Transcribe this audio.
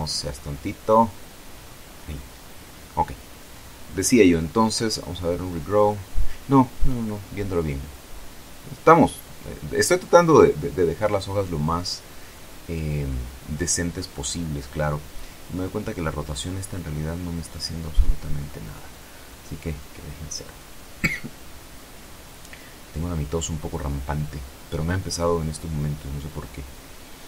No seas tontito. Ahí. Ok. Decía yo entonces, vamos a ver un regrow. No, viéndolo bien. Estoy tratando de dejar las hojas lo más decentes posibles, claro. Me doy cuenta que la rotación esta en realidad no me está haciendo absolutamente nada. Así que dejen ser. Tengo una mitosis un poco rampante, pero me ha empezado en estos momentos, no sé por qué.